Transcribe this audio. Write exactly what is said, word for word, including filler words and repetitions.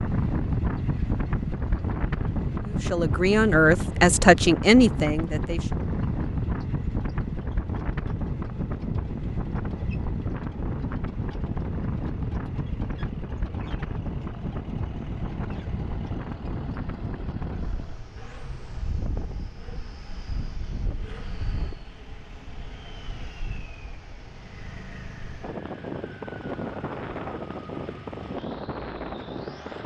Who shall agree on earth as touching anything that they shall.